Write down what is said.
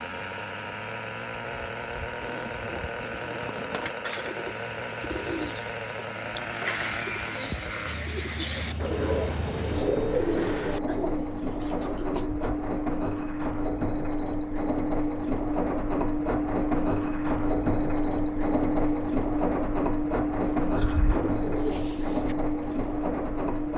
(no speech)